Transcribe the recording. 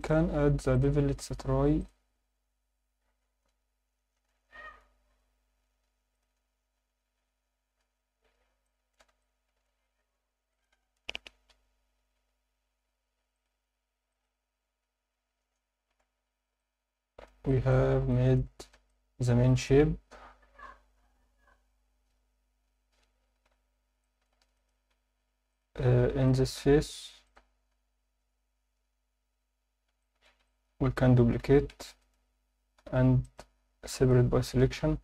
can add the bevel. Let's try. We have made the main shape. In this face we can duplicate and separate by selection.